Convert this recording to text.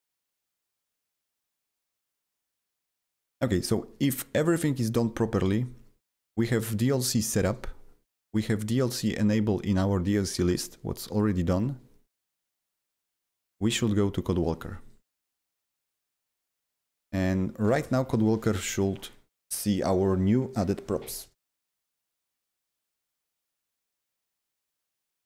Okay, so if everything is done properly, we have DLC setup, we have DLC enabled in our DLC list, what's already done. We should go to CodeWalker. And right now CodeWalker should see our new added props.